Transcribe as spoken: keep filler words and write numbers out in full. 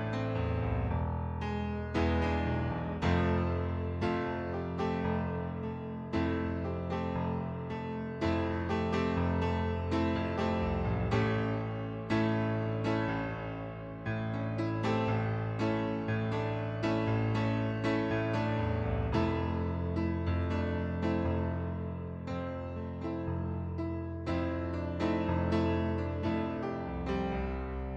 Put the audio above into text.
(no speech)